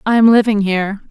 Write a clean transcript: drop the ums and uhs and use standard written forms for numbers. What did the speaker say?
I'm living here.